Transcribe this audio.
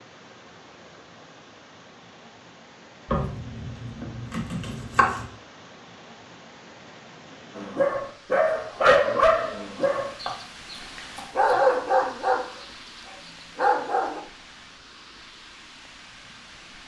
(no speech)